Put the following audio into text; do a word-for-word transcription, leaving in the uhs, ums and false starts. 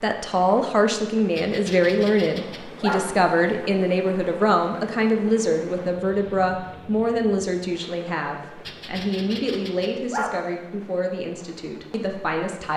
That tall, harsh-looking man is very learned. He discovered, in the neighborhood of Rome, a kind of lizard with a vertebra more than lizards usually have, and he immediately laid his discovery before the Institute. The finest type